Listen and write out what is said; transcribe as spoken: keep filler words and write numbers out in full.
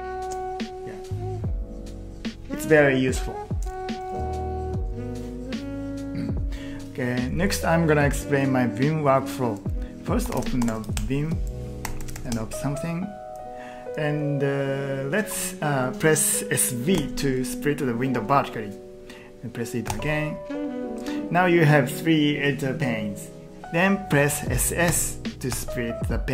Yeah. It's very useful. Okay, next I'm gonna explain my Vim workflow. First open up Vim and up something, and uh, let's uh, press S V to split the window vertically. And press it again. Now you have three editor panes. Then press S S to split the pane.